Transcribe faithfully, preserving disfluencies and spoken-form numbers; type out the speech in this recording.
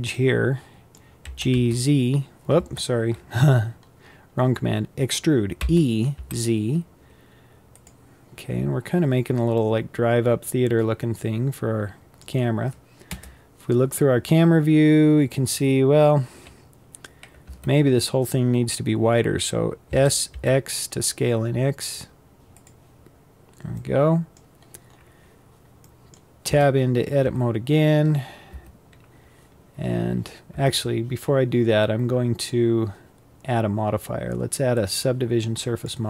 here, G Z, whoop, sorry, wrong command, extrude, E Z. Okay, and we're kind of making a little like drive-up theater looking thing for our camera. If we look through our camera view, we can see, well, maybe this whole thing needs to be wider. So S X to scale in X. There we go. Tab into edit mode again. And actually, before I do that, I'm going to add a modifier. Let's add a subdivision surface modifier.